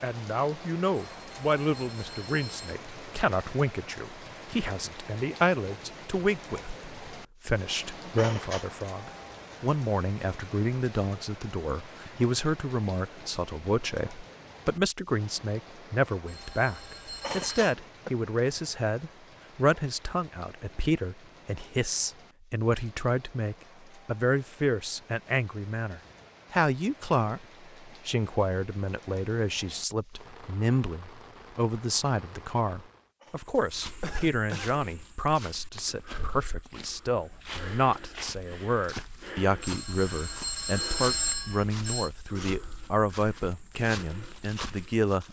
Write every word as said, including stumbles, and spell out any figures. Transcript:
And now you know why little Mister Greensnake cannot wink at you. He hasn't any eyelids to wink with," finished Grandfather Frog. One morning, after greeting the dogs at the door, he was heard to remark sotto voce, but Mister Greensnake never winked back. Instead, he would raise his head, run his tongue out at Peter, and hiss in what he tried to make a very fierce and angry manner. "How you, Clark?" she inquired a minute later as she slipped nimbly over the side of the car. Of course, Peter and Johnny promised to sit perfectly still and not say a word. The Yaqui River and part running north through the Aravaipa Canyon into the Gila